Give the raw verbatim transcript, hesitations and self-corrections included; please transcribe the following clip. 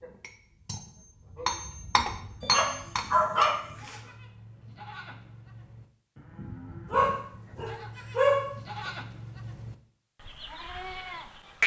(no speech)